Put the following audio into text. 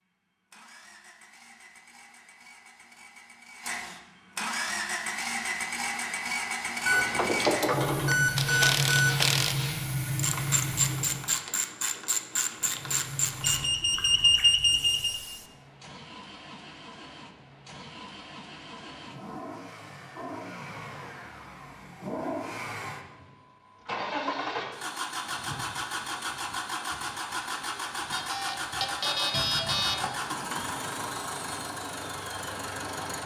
(no speech)